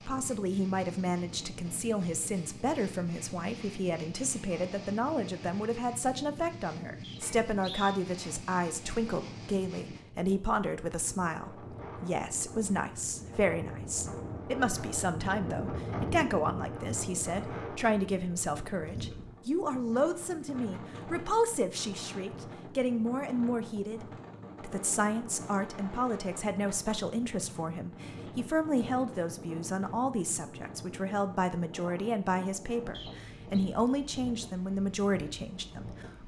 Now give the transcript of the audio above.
Possibly he might have managed to conceal his sins better from his wife if he had anticipated that the knowledge of them would have had such an effect on her. Stepan Arkadyevich's eyes twinkled gaily, and he pondered with a smile. Yes, it was nice, very nice. It must be some time, though. It can't go on like this, he said, trying to give himself courage. You are loathsome to me, repulsive, she shrieked, getting more and more heated. That science, art, and politics had no special interest for him. He firmly held those views on all these subjects which were held by the majority and by his paper, and he only changed them when the majority changed them,